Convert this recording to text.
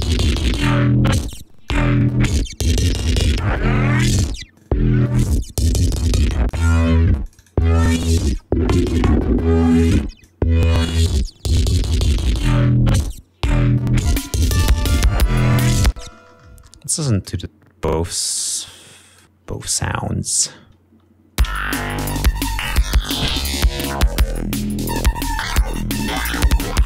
Let's listen to both sounds.